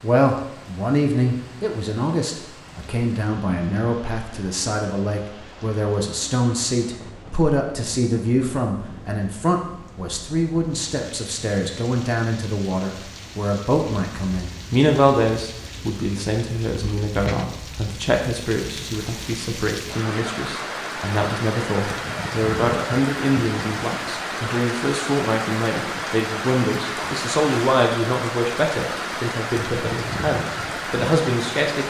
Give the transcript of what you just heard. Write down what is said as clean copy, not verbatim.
Well, one evening, it was in August, I came down by a narrow path to the side of a lake where there was a stone seat put up to see the view from, and in front was 3 wooden steps of stairs going down into the water where a boat might come in. Mina Valdez would be the same to her as Mina Garral, and to check her spirits she would have to be separated from her mistress, and that was never thought of. There were about 100 Indians and blacks, and during the first fortnight in May, they did wonders. As the soldiers' wives would not have wished better, since had been put under his hand, but the husbands scarcely